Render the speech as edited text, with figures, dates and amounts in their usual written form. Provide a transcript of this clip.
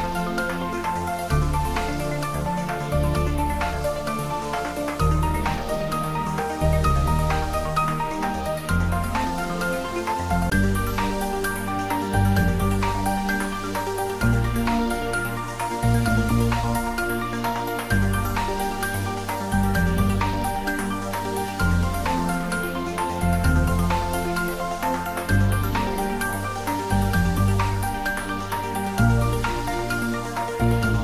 (no speech)